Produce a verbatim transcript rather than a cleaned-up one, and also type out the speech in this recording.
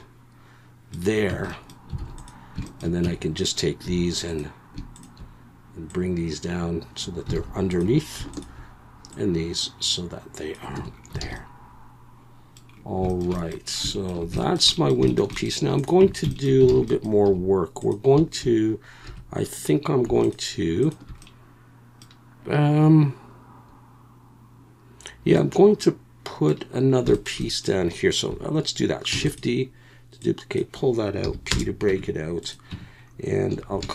there, and then I can just take these and, and bring these down so that they're underneath, and these so that they are there. All right, so that's my window piece. Now I'm going to do a little bit more work. We're going to, I think I'm going to, um, yeah, I'm going to put another piece down here. So let's do that. Shift D to duplicate, pull that out, P to break it out, and I'll